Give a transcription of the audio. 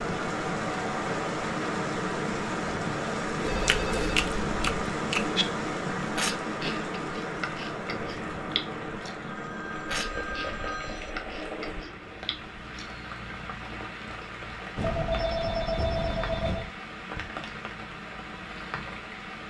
(no speech)